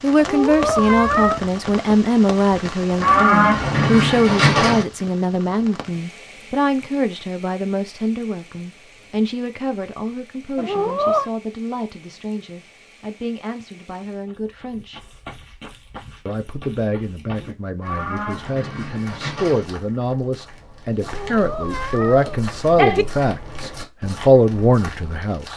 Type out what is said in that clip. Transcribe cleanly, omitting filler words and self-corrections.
We were conversing in all confidence when M.M. arrived with her young friend, who showed her surprise at seeing another man with me, but I encouraged her by the most tender welcome, and she recovered all her composure when she saw the delight of the stranger at being answered by her in good French. I put the bag in the back of my mind, which was fast becoming stored with anomalous and apparently irreconcilable facts, and followed Warner to the house.